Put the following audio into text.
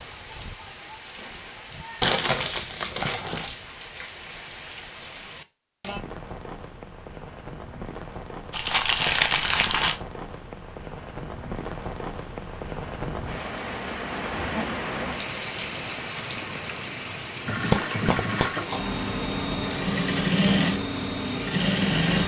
(no speech)